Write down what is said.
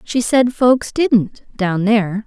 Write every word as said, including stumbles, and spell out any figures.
She said folks didn't down there.